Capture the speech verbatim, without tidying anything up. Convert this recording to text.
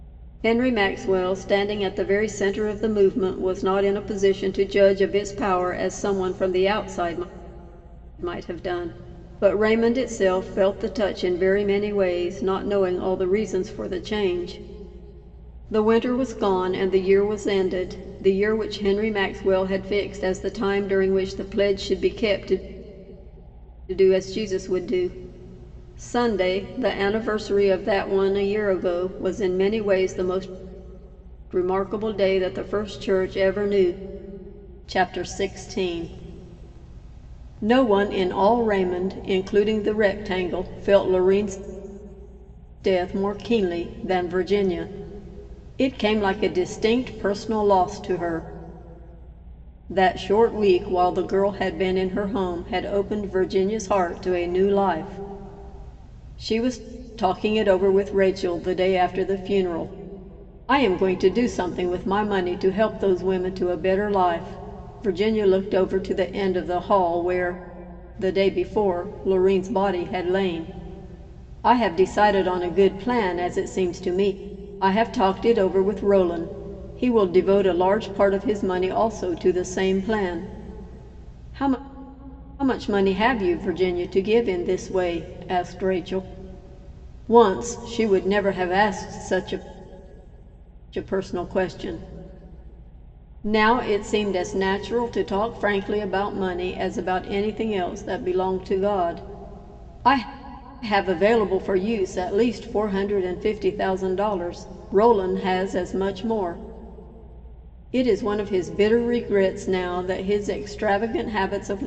Henry Maxwell, standing at the very center of the movement, was not in a position to judge of its power as someone from the outside might have done. But Raymond itself felt the touch in very many ways, not knowing all the reasons for the change. The winter was gone and the year was ended, the year which Henry Maxwell had fixed as the time during which the pledge should be kept to do as Jesus would do. Sunday, the anniversary of that one a year ago, was in many ways the most remarkable day that the First Church ever knew. Chapter sixteen. No one in all Raymond, including the rectangle, felt Lorraine's death more keenly than Virginia. It came like a distinct personal loss to her. That short week while the girl had been in her home had opened Virginia's heart to a new life. She was talking it over with Rachel the day after the funeral. "I am going to do something with my money to help those women to a better life." Virginia looked over to the end of the hall where, the day before, Lorraine's body had lain. "I have decided on a good plan, as it seems to me. I have talked it over with Roland. He will devote a large part of his money also to the same plan." How, mu how much money have you, Virginia, to give in this way?" asked Rachel. Once she would never have asked such a, such a personal question. Now it seemed as natural to talk frankly about money as about anything else that belonged to God. "I have available for use at least four hundred and fifty thousand dollars. Roland has as much more. It is one of his bitter regrets now that his extravagant habits of